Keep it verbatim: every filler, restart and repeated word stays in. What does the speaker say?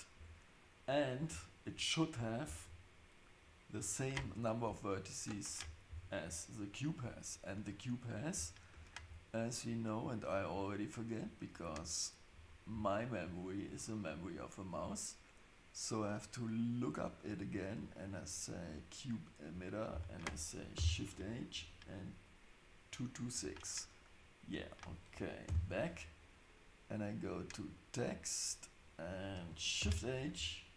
and it should have the same number of vertices as the cube has. And the cube has, as we know, and I already forget because my memory is a memory of a mouse, so I have to look up it again, and I say cube emitter, and I say shift H and two two six. Yeah, okay, back, and I go to text and shift H